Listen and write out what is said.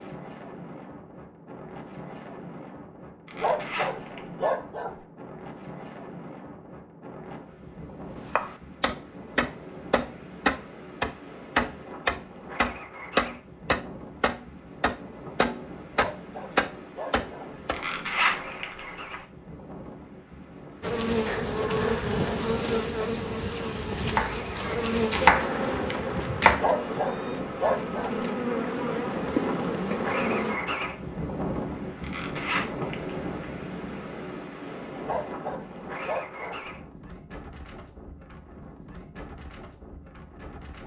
(no speech)